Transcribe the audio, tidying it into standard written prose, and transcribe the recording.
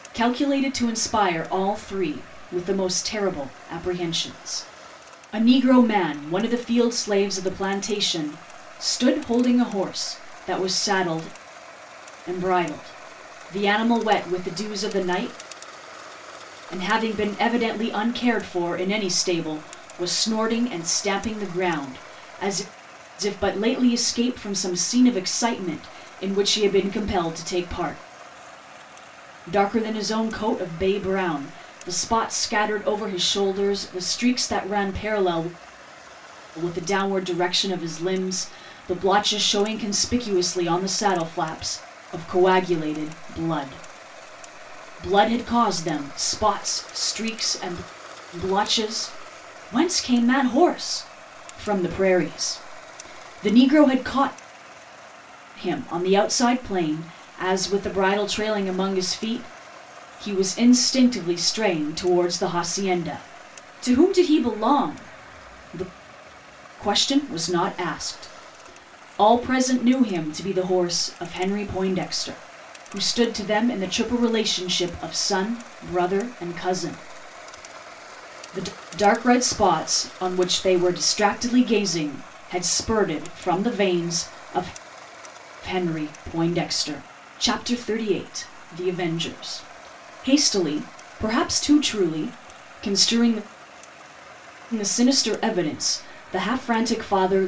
calculated to inspire all three with the most terrible apprehensions. A Negro man, one of the field slaves of the plantation, stood holding a horse that was saddled and bridled, the animal wet with the dews of the night, and having been evidently uncared for in any stable, was snorting and stamping the ground, as if but lately escaped from some scene of excitement in which he had been compelled to take part. Darker than his own coat of bay brown, the spots scattered over his shoulders, the streaks that ran parallel with the downward direction of his limbs, the blotches showing conspicuously on the saddle flaps of coagulated blood. Blood had caused them, spots, streaks, and blotches. Whence came that horse? From the prairies. The Negro had caught him on the outside plain, as with the bridle trailing among his feet, he was instinctively straying towards the hacienda. To whom did he belong? The question was not asked. All present knew him to be the horse of Henry Poindexter, who stood to them in the triple relationship of son, brother, and cousin. The dark red spots on which they were distractedly gazing had spurted from the veins of Henry Poindexter. Chapter 38. The Avengers. Hastily, perhaps too truly, construing the sinister evidence, the half-frantic father